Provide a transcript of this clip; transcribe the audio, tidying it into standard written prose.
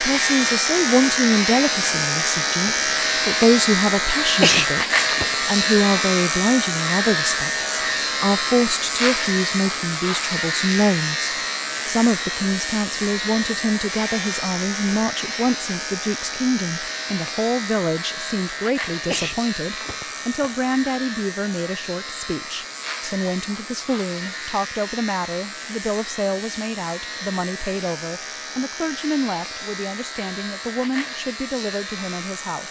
Persons are so wanting in delicacy on this subject that those who have a passion for books, and who are very obliging in other respects, are forced to refuse making these troublesome loans. Some of the king's councillors wanted him to gather his armies and march at once into the Duke's kingdom, and the whole village seemed greatly disappointed until Granddaddy Beaver made a short speech. Then went into the saloon, talked over the matter, the bill of sale was made out, the money paid over, and the clergyman left with the understanding that the woman should be delivered to him at his house.